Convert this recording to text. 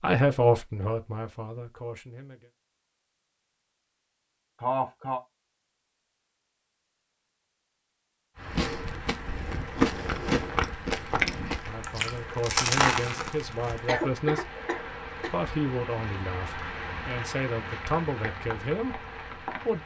I have often heard my father caution him against cough. My father cautioned him against his wild recklessness, but he would only laugh and say that the tumble that killed him would